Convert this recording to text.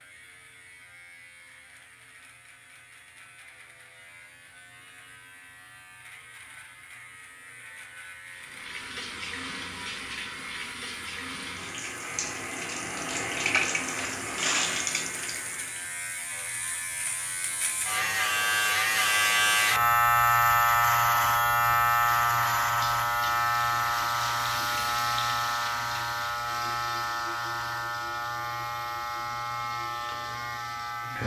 (no speech)